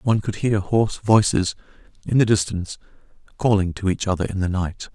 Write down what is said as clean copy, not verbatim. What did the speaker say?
one could hear hoarse voices in the distance calling to each other in the night.